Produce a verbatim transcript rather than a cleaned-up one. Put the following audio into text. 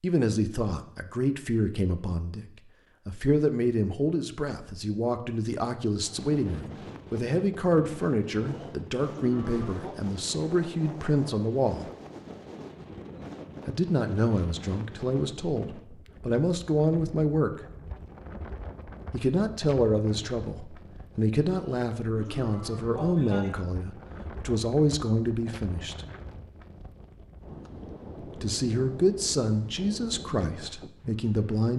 Even as he thought, a great fear came upon Dick, a fear that made him hold his breath as he walked into the oculist's waiting room. With the heavy carved furniture, the dark green paper, and the sober-hued prints on the wall. I did not know I was drunk till I was told, but I must go on with my work. He could not tell her of his trouble, and he could not laugh at her accounts of her own melancholia, which was always going to be finished. To see her good son, Jesus Christ, making the blind